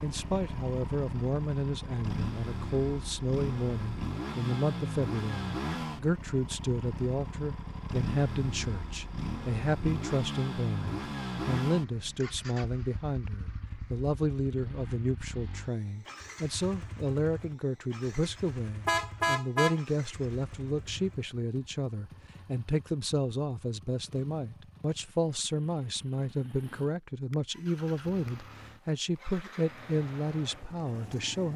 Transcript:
In spite, however, of Norman and his anger on a cold, snowy morning in the month of February, Gertrude stood at the altar in Hampton Church, a happy, trusting bride, and Linda stood smiling behind her, the lovely leader of the nuptial train. And so Alaric and Gertrude were whisked away, and the wedding guests were left to look sheepishly at each other and take themselves off as best they might. Much false surmise might have been corrected and much evil avoided had she put it in Laddie's power to show